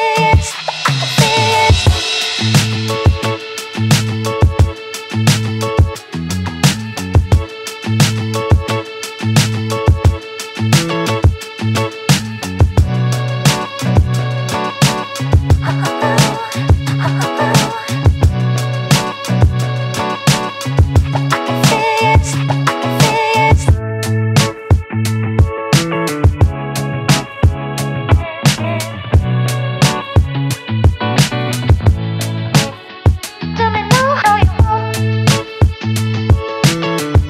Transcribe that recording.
(no speech)